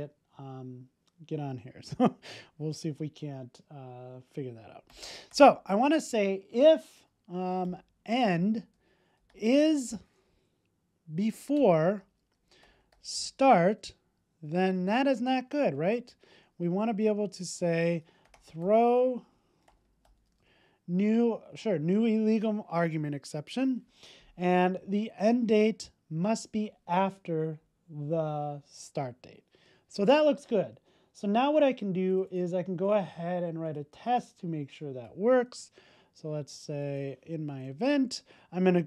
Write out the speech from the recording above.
get on here. So we'll see if we can't figure that out. So I want to say if end is before start, then that is not good, right? We want to be able to say throw new illegal argument exception, and the end date must be after the start date. So that looks good. So now what I can do is I can go ahead and write a test to make sure that works. So let's say in my event, I'm going to